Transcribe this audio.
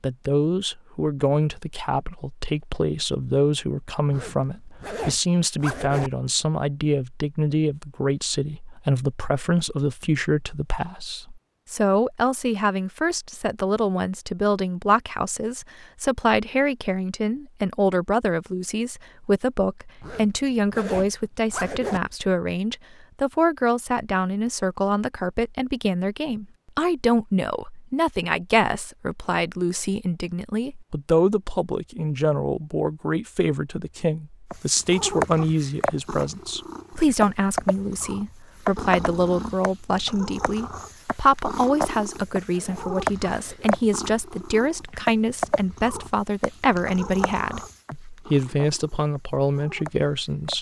that those who were going to the capital take place of those who were coming from it. This seems to be founded on some idea of dignity of the great city and of the preference of the future to the past. So, Elsie, having first set the little ones to building blockhouses, supplied Harry Carrington, an older brother of Lucy's, with a book, and 2 younger boys with dissected maps to arrange. The 4 girls sat down in a circle on the carpet and began their game. "I don't know. Nothing, I guess," replied Lucy indignantly. But though the public in general bore great favor to the king, the states were uneasy at his presence. "Please don't ask me, Lucy," replied the little girl, blushing deeply. "Papa always has a good reason for what he does, and he is just the dearest, kindest, and best father that ever anybody had." He advanced upon the parliamentary garrisons